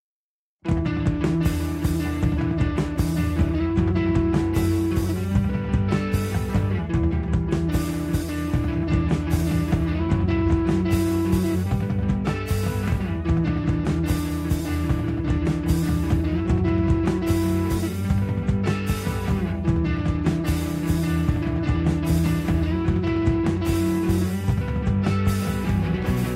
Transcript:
(no speech)